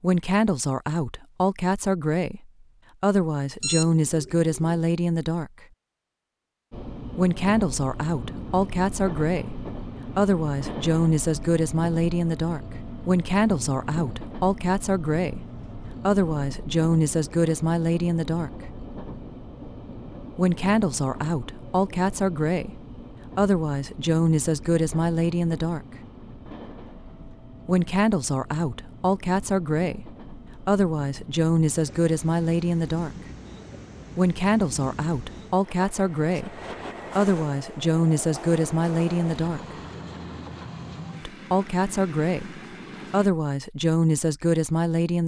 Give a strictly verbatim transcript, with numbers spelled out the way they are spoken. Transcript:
When candles are out, all cats are grey. Otherwise, Joan is as good as my lady in the dark. When candles are out, all cats are grey. Otherwise, Joan is as good as my lady in the dark. When candles are out, all cats are grey. Otherwise, Joan is as good as my lady in the dark. When candles are out, all cats are grey. Otherwise, Joan is as good as my lady in the dark. When candles are out, all cats are grey. Otherwise, Joan is as good as my lady in the dark. When candles are out, all cats are grey. Otherwise, Joan is as good as my lady in the dark. All cats are grey. Otherwise, Joan is as good as my lady in the dark.